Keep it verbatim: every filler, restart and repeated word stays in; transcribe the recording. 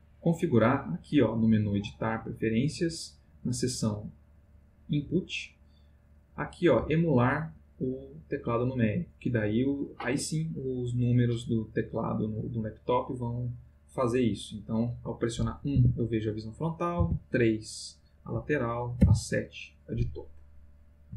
configurar aqui ó, no menu Editar Preferências, na seção Input, aqui ó, emular o teclado numérico, que daí o, aí sim os números do teclado no, do laptop vão fazer isso. Então, ao pressionar um, eu vejo a visão frontal, três a lateral, a sete a de topo.